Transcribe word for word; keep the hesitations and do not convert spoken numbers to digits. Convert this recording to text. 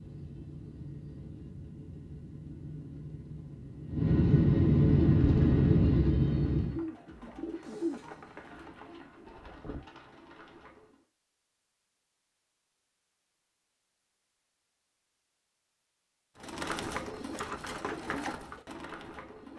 (no speech)